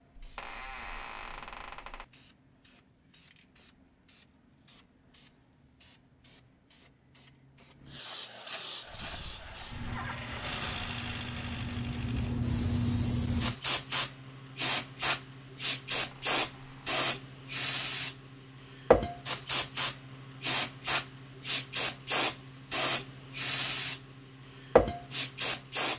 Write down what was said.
(no speech)